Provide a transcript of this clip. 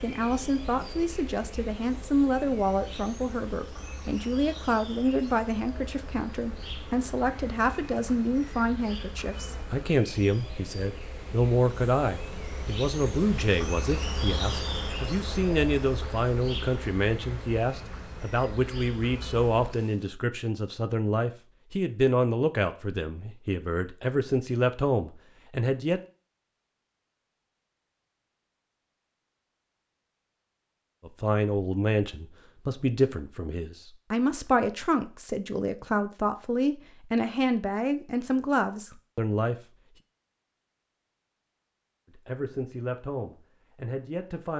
Then Allison thoughtfully suggested a handsome leather wallet for Uncle Herbert, and Julia Cloud lingered by the handkerchief counter and selected half a dozen new fine handkerchiefs. "I can't see 'em," he said. "No more could I. It wasn't a blue jay, was it?" he asked. "Have you seen any of those fine old country mansions," he asked, "about which we read so often in descriptions of Southern life?" He had been on the lookout for them, he averred, ever since he left home, and had yet a fine old mansion must be different from his. "I must buy a trunk," said Julia Cloud thoughtfully, "and a handbag and some gloves." Southern life ever since he left home, and had yet to find